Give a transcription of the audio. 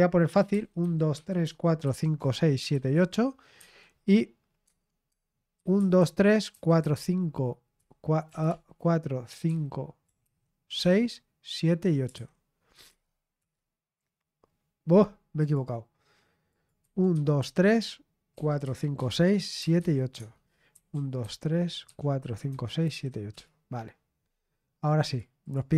Voy a poner fácil. 1, 2, 3, 4, 5, 6, 7 y 8. Y 1, 2, 3, 4, 5, 4, 5, 6, 7 y 8. Me he equivocado. 1, 2, 3, 4, 5, 6, 7 y 8. 1, 2, 3, 4, 5, 6, 7 y 8. Vale. Ahora sí. Nos pide